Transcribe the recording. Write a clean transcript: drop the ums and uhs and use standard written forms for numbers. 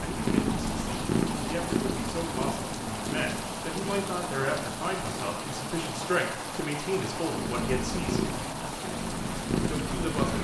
The effort would be so costly to these men that he might not thereafter find himself in sufficient strength to maintain his hold of what he had seized. So to the buffet.